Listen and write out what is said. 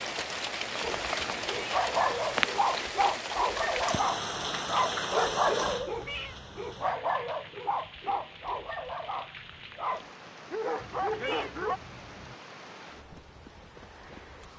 (no speech)